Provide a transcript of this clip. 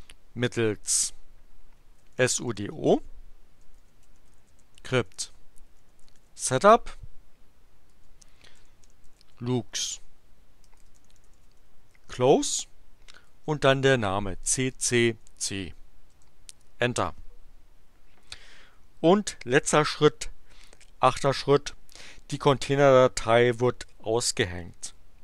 mittels sudo crypt setup lux close und dann der Name ccc. Enter. Und letzter Schritt, 8. Schritt, die Containerdatei wird ausgehängt.